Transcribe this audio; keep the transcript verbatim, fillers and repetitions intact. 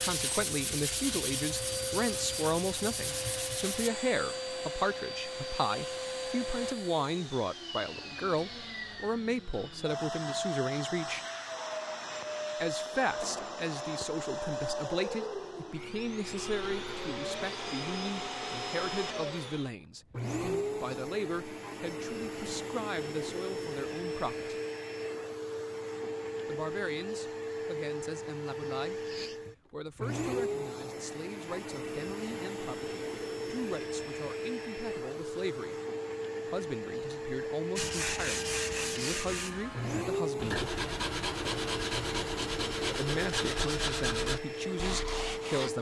Consequently, in the feudal ages, rents were almost nothing. Simply a hare, a partridge, a pie, a few pints of wine brought by a little girl, or a maypole set up within the suzerain's reach. As fast as the social tempest ablated, it became necessary to respect the union and heritage of these villains, who, by their labor, had truly prescribed the soil for their own profit. The barbarians, again says M. Laboulaye, were the first to recognize the slave's rights of family and property, two rights which are incompatible with slavery. Husbandry disappeared almost entirely, and with husbandry, the husbandman. The master punishes them when he chooses, kills them